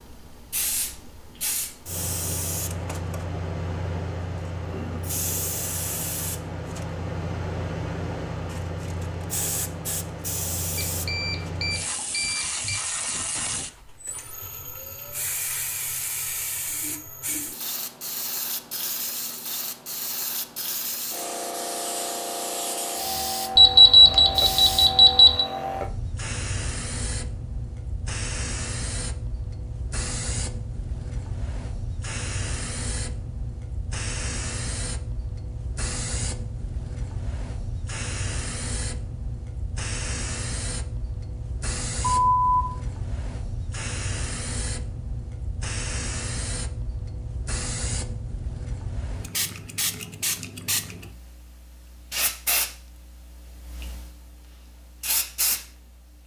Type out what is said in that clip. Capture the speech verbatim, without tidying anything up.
(no speech)